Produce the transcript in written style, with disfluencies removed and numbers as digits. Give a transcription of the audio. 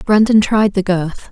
Brandon tried the girth.